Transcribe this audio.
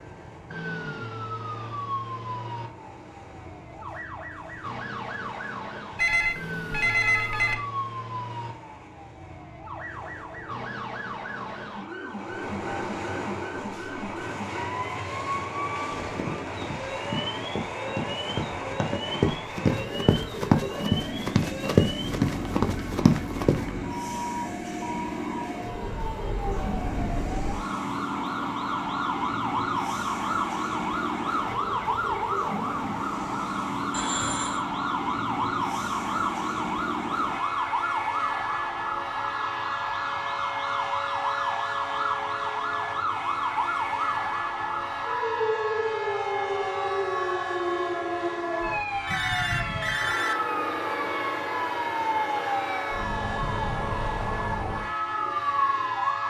(no speech)